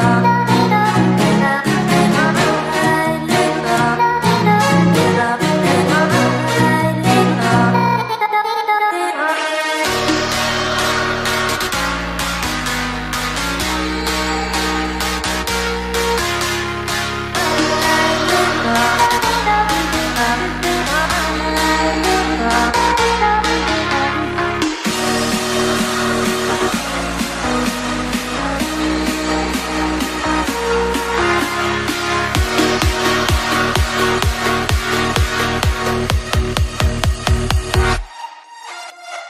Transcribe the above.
(no speech)